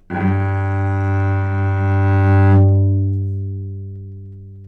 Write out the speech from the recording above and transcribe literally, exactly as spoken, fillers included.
(no speech)